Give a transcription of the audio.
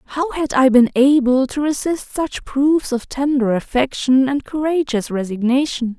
How had I been able to resist such proofs of tender affection and courageous resignation?